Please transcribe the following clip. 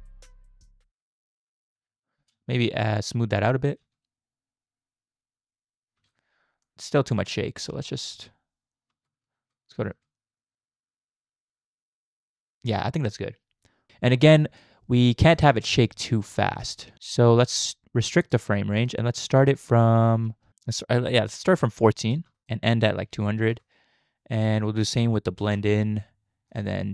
Maybe smooth that out a bit. It's still too much shake, so let's go to... Yeah, I think that's good. And again, we can't have it shake too fast. So let's restrict the frame range and let's start it from, let's start from 14 and end at like 200. And we'll do the same with the blend in and then